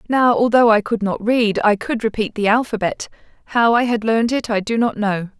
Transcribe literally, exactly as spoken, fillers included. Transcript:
Now, although I could not read, I could repeat the alphabet. How I had learned it, I do not know.